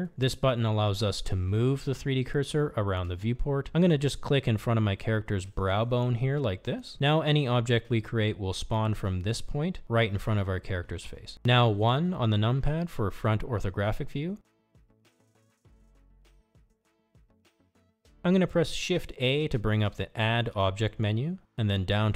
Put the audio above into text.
This button allows us to move the 3D cursor around the viewport. I'm going to just click in front of my character's brow bone here like this. Now any object we create will spawn from this point right in front of our character's face. Now 1 on the numpad for front orthographic view. I'm going to press Shift A to bring up the Add Object menu, and then down